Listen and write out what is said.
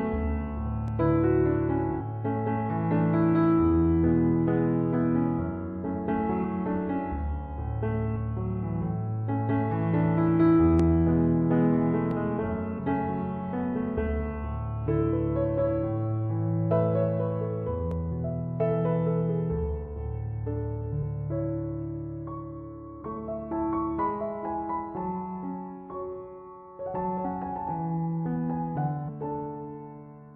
(no speech)